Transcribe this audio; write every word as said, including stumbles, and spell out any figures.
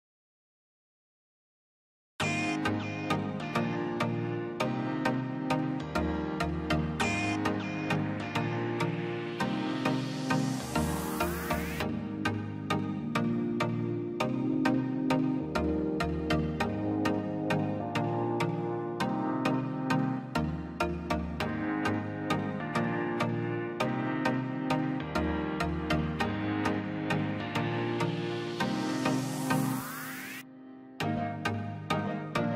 (no speech)